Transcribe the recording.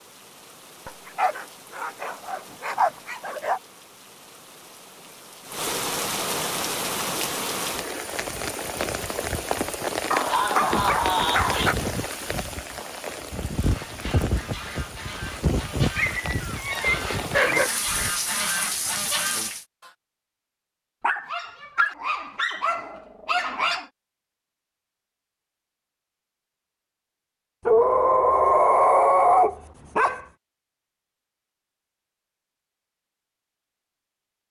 (no speech)